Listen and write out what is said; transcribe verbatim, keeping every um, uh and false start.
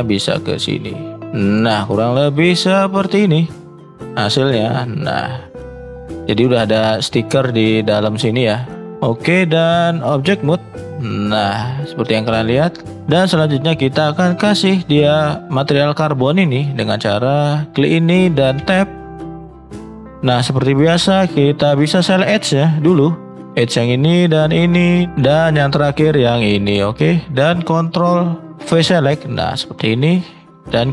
bisa ke sini. Nah, kurang lebih seperti ini hasilnya. Nah, jadi udah ada stiker di dalam sini ya. Oke, dan object mode. Nah, seperti yang kalian lihat. Dan selanjutnya kita akan kasih dia material karbon ini dengan cara klik ini dan tap. Nah, seperti biasa kita bisa select edge ya dulu. Edge yang ini dan ini, dan yang terakhir yang ini. Oke, dan control V select. Nah, seperti ini. Dan